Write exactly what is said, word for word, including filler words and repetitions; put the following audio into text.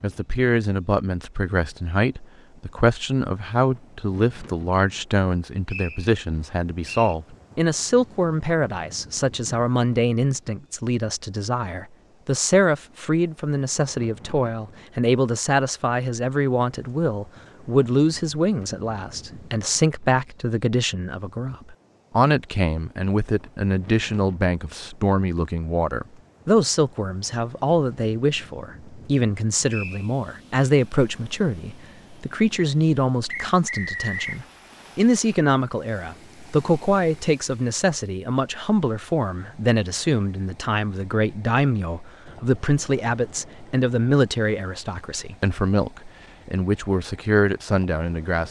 As the piers and abutments progressed in height, the question of how to lift the large stones into their positions had to be solved. In a silkworm paradise, such as our mundane instincts lead us to desire, the seraph, freed from the necessity of toil and able to satisfy his every want at will, would lose his wings at last and sink back to the condition of a grub. On it came, and with it an additional bank of stormy-looking water. Those silkworms have all that they wish for, even considerably more. As they approach maturity, the creatures need almost constant attention. In this economical era, the kokwai takes of necessity a much humbler form than it assumed in the time of the great daimyo, of the princely abbots, and of the military aristocracy. And for milk, in which were secured at sundown in the grass